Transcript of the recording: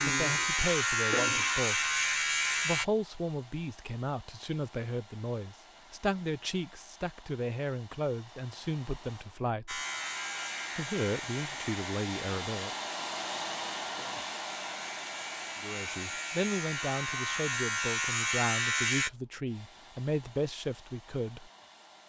but they had to pay for their want of bulk. The whole swarm of bees came out as soon as they heard the noise, stung their cheeks, stuck to their hair and clothes, and soon put them to flight. For her, the attitude of Lady Arabella... Where is she? Then we went down to the shed we had built on the ground at the root of the tree, and made the best shift we could.